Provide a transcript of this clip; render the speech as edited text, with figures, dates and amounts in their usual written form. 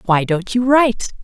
Why don't you write?